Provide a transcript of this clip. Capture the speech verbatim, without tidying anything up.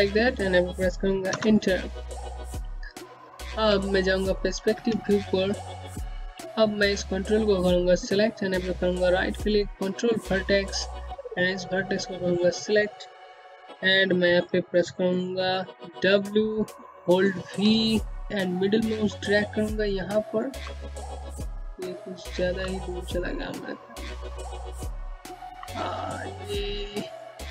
Like that and मैं press करूंगा enter. अब मैं जाऊंगा पर्सपेक्टिव व्यू पर। अब मैं इस कंट्रोल को करूंगा सिलेक्ट एंड मैं करूंगा right click control vertex and इस वर्टेक्स को करूंगा सिलेक्ट एंड मैं यहाँ पे प्रेस करूंगा W hold V and middle mouse drag करूंगा यहाँ पर। ये कुछ ज्यादा ही दूर चला गया हमारे। ये